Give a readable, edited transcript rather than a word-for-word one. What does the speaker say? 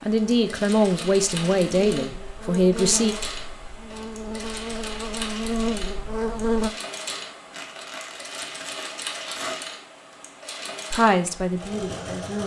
And indeed Clement was wasting away daily, for he had received... prized by the beauty of